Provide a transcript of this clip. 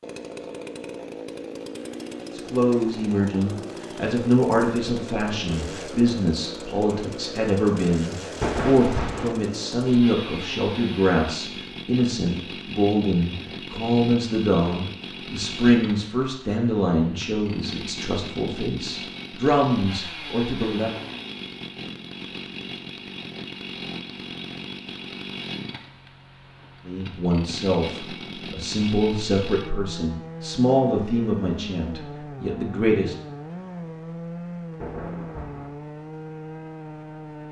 Flows emerging, as if no artifice of fashion, business, politics had ever been. Forth from its sunny nook of sheltered grass, innocent, golden, calm as the dawn, the spring's first dandelion shows its trustful face. Drums, or to the left, oneself, a simple, separate person, small the theme of my chant, yet the greatest